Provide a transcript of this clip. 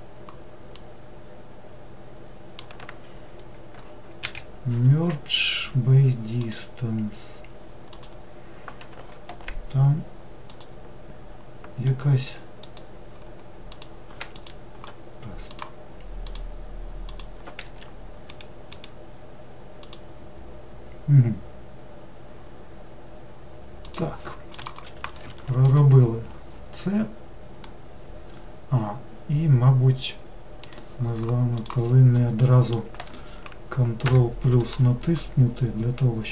Merge by distance. Там якась Так, проробили це. І, мабуть, ми з вами повинні одразу Ctrl плюс натиснути для того,